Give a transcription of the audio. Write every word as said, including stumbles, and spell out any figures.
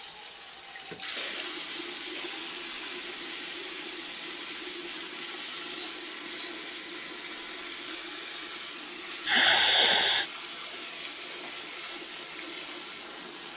(no speech)